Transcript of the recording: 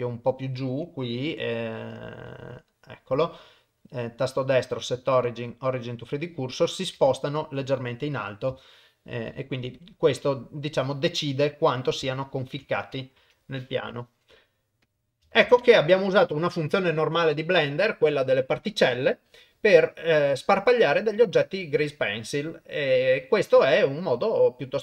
un po' più giù qui, eccolo, tasto destro set origin to 3D cursor, si spostano leggermente in alto e quindi questo diciamo decide quanto siano conficcati nel piano. Ecco che abbiamo usato una funzione normale di Blender, quella delle particelle, per sparpagliare degli oggetti grease pencil, e questo è un modo piuttosto